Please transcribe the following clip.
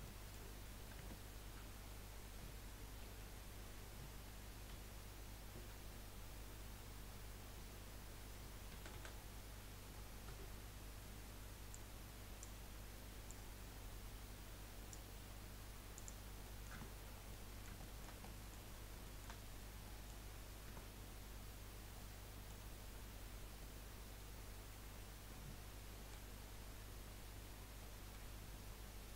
(no speech)